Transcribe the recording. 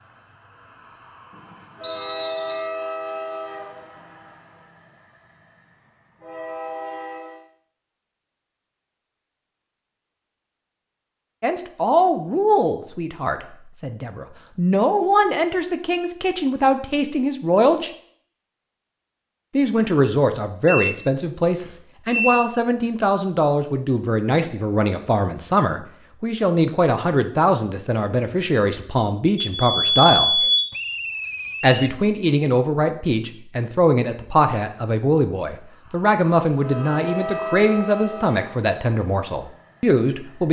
"Against all rules, sweetheart," said Deborah. "No one enters the king's kitchen without tasting his royal These winter resorts are very expensive places, and while $17,000 would do very nicely for running a farm in summer, we shall need quite $100,000 to send our beneficiaries to Palm Beach in proper style." As between eating an overripe peach and throwing it at the pot hat of a bully boy, the ragamuffin would deny even the cravings of his stomach for that tender morsel. Used will be